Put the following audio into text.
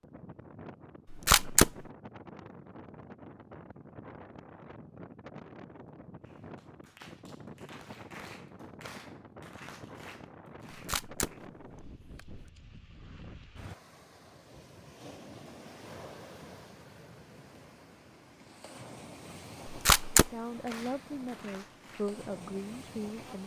Found a lovely meadow full of green trees and